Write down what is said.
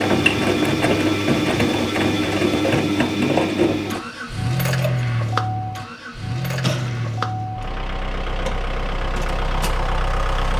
(no speech)